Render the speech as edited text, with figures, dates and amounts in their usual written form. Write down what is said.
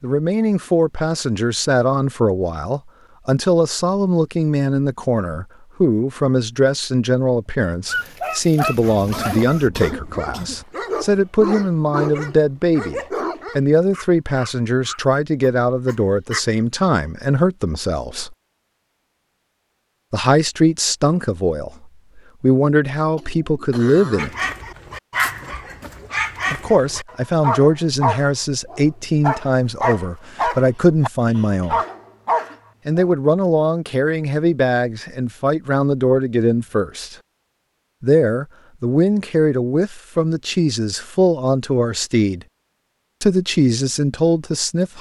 The remaining 4 passengers sat on for a while, until a solemn-looking man in the corner, who, from his dress and general appearance, seemed to belong to the undertaker class, said it put him in mind of a dead baby, and the other 3 passengers tried to get out of the door at the same time and hurt themselves. The high street stunk of oil. We wondered how people could live in it. Of course, I found George's and Harris's 18 times over, but I couldn't find my own. And they would run along carrying heavy bags and fight round the door to get in first. There, the wind carried a whiff from the cheeses full onto our steed. To the cheeses and told to sniff